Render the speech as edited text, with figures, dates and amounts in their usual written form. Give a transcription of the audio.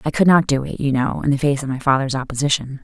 I could not do it, in the face of my father's opposition.